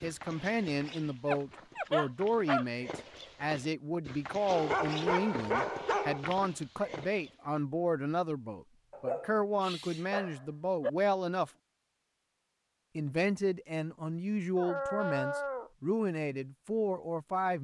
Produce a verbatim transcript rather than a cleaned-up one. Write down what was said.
his companion in the boat, or dory mate, as it would be called in New England, had gone to cut bait on board another boat. But Kirwan could manage the boat well enough. Invented an unusual torments, ruinated four or five